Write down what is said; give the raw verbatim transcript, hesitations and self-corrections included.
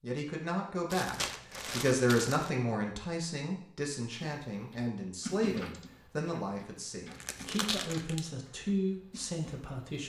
Yet he could not go back, because there is nothing more enticing, disenchanting, and enslaving than the life at sea. The key that opens the two centre partitions